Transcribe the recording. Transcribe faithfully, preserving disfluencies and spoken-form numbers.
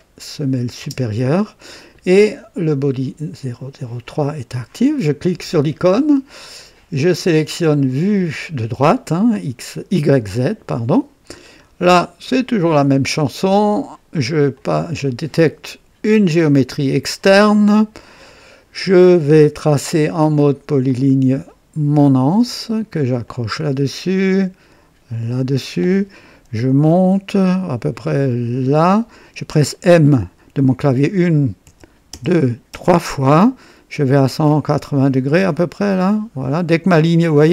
semelle supérieure, et le body zéro zéro trois est actif. Je clique sur l'icône, je sélectionne vue de droite, hein, X, Y Z, pardon. Là, c'est toujours la même chanson, je, pas, je détecte une géométrie externe, je vais tracer en mode polyligne mon anse, que j'accroche là-dessus, là-dessus, je monte à peu près là, je presse M de mon clavier une, deux, trois fois, je vais à cent quatre-vingts degrés à peu près là, voilà, dès que ma ligne, vous voyez,